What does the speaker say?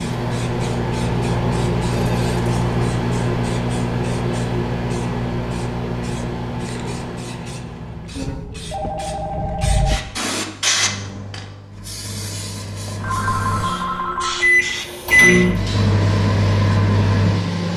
(no speech)